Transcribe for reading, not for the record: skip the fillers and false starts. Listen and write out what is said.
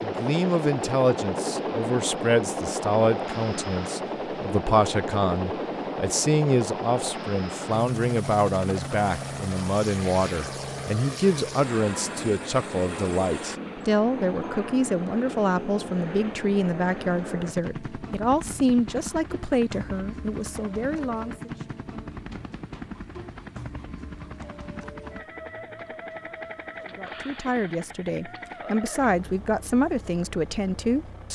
A gleam of intelligence overspreads the stolid countenance of the Pasha Khan at seeing his offspring floundering about on his back in the mud and water, and he gives utterance to a chuckle of delight. Still, there were cookies and wonderful apples from the big tree in the backyard for dessert. It all seemed just like a play to her. It was so very long since she... got too tired yesterday. And besides, we've got some other things to attend to.